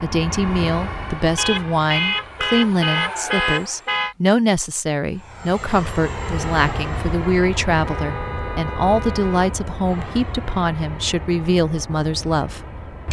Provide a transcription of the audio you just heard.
a dainty meal, the best of wine, clean linen, slippers. No necessary, no comfort was lacking for the weary traveler, and all the delights of home heaped upon him should reveal his mother's love.